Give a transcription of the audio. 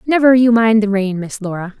Never you mind the rain, Miss Laura.